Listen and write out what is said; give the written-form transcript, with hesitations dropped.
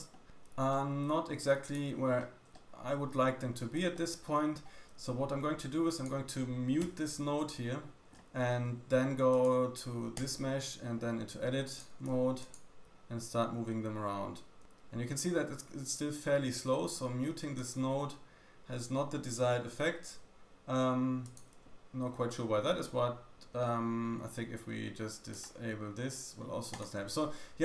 are not exactly where I would like them to be at this point. So what I'm going to do is I'm going to mute this node here and then go to this mesh and then into edit mode and start moving them around. And you can see that it's still fairly slow, so muting this node has not the desired effect. Not quite sure why that is, but I think if we just disable this, well, also doesn't happen. So yeah.